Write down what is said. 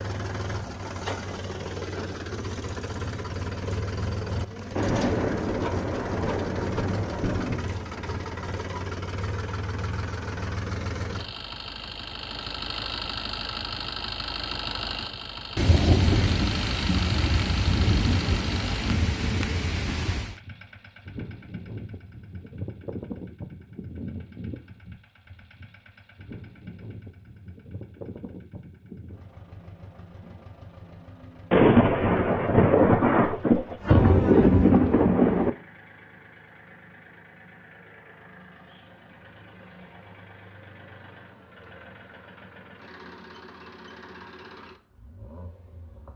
(no speech)